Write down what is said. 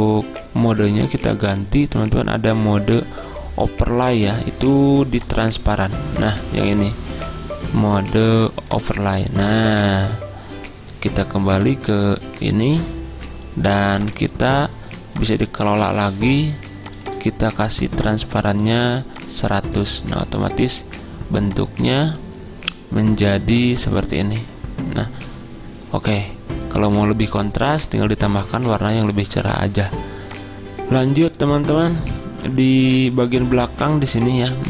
modenya kita ganti teman-teman, ada mode overlay ya, itu di transparan. Nah yang ini mode overlay. Nah kita kembali ke ini dan kita bisa dikelola lagi, kita kasih transparannya 100. Nah otomatis bentuknya menjadi seperti ini. Nah oke, kalau mau lebih kontras tinggal ditambahkan warna yang lebih cerah aja. Lanjut teman-teman, di bagian belakang di sini ya,